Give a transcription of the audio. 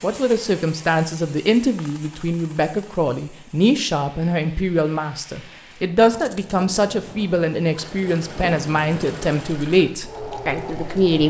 What were the circumstances of the interview between Rebecca Crawley, née Sharp, and her imperial master? It does not become such a feeble and inexperienced pen as mine to attempt to relate. Thanks to the creative